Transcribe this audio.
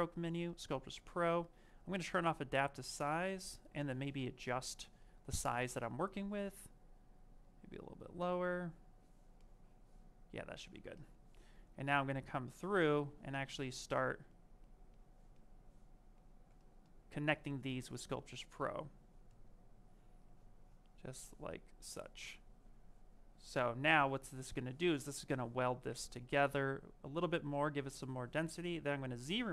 stroke menu, Sculptris Pro. I'm going to turn off adapt to size and then maybe adjust the size that I'm working with. Maybe a little bit lower. Yeah, that should be good. And now I'm going to come through and actually start connecting these with Sculptris Pro. Just like such. So now what's this going to do is this is going to weld this together a little bit more, give it some more density. Then I'm going to Z